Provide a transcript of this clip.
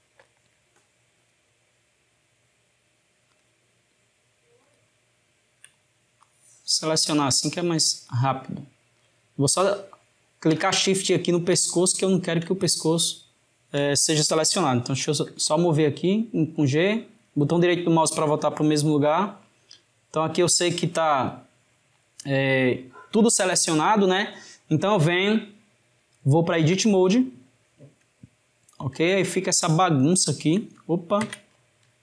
Selecionar assim que é mais rápido. Vou só clicar Shift aqui no pescoço, que eu não quero que o pescoço seja selecionado. Então deixa eu só mover aqui com G, botão direito do mouse para voltar para o mesmo lugar. Então aqui eu sei que está tudo selecionado, né? Então eu venho, vou para Edit Mode, ok? Aí fica essa bagunça aqui. Opa!